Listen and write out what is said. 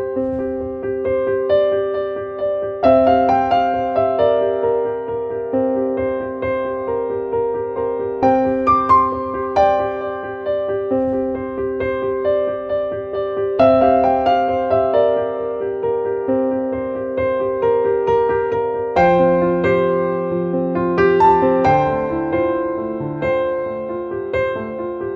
(no speech)